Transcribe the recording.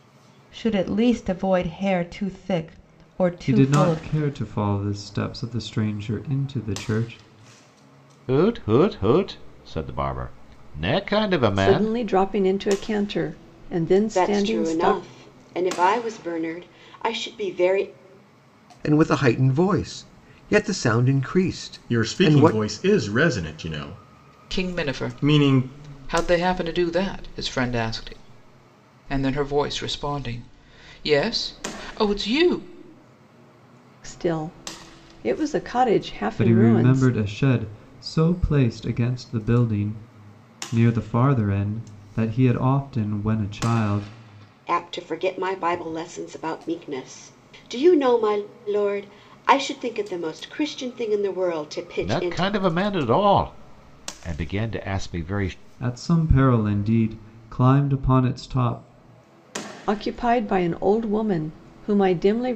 should at least avoid hair too thick or too full. He did not care to follow the steps of the stranger into the church. Hoot, hoot, hoot, said the barber. That kind of a man. Suddenly dropping into a canter, and then standing stock. That's true enough. And if I was Bernard, I should be very... And with a heightened voice, yet the sound increased. Your speaking voice is resonant, you know. King Minifer. Meaning... How'd they happen to do that? His friend asked. And then her voice responding. Yes? Oh, it's you! Still, it was a cottage half in ruins. But he remembered a shed so placed against the building, near the farther end, that he had often, when a child, apt to forget my Bible lessons about meekness. Do you know, my lord, I should think it the most Christian thing in the world to pitch into... Not kind of a man at all. And began to ask me very... At some peril indeed, climbed upon its top. Occupied by an old woman, whom I dimly